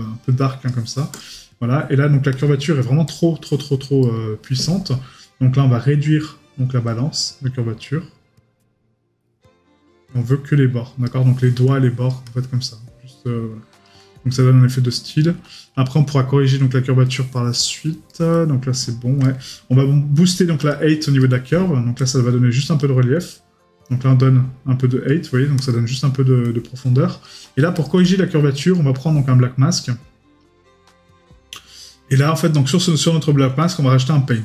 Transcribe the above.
un peu dark hein, comme ça. Voilà, et là donc la curvature est vraiment trop puissante. Donc là on va réduire donc, la balance de curvature. On veut que les bords, d'accord? Donc les doigts, les bords, en fait comme ça. Juste, donc ça donne un effet de style. Après on pourra corriger donc la curvature par la suite. Donc là c'est bon, ouais. On va booster donc la height au niveau de la curve. Donc là ça va donner juste un peu de relief. Donc là on donne un peu de height, vous voyez, donc ça donne juste un peu de profondeur. Et là pour corriger la curvature, on va prendre donc un black mask. Et là, en fait, donc sur notre black mask, on va rajouter un paint.